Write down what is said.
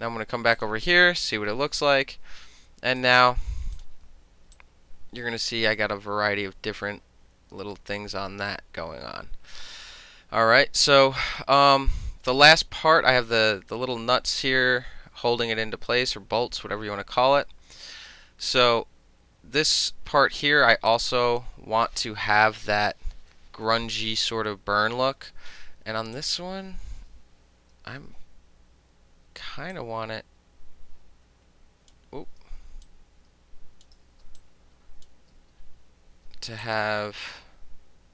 Now I'm going to come back over here, see what it looks like, and now you're going to see I got a variety of different little things on that going on. Alright, so the last part, I have the little nuts here holding it into place, or bolts, whatever you want to call it. So this part here, I also want to have that grungy sort of burn look, and on this one I'm kind of want it, to have